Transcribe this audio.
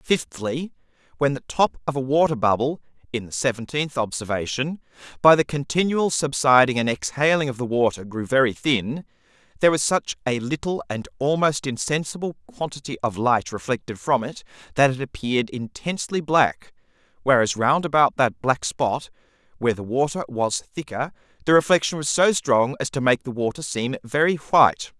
Fifthly, when the top of a water bubble, in the 17th observation, by the continual subsiding and exhaling of the water grew very thin, there was such a little and almost insensible quantity of light reflected from it that it appeared intensely black, whereas round about that black spot, where the water was thicker, the reflection was so strong as to make the water seem very white.